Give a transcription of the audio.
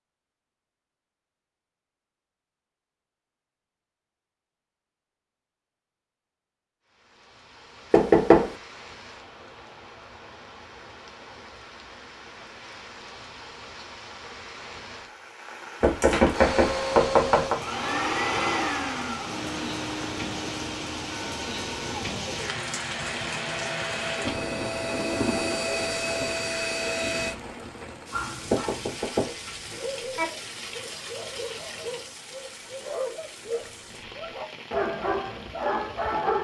(no speech)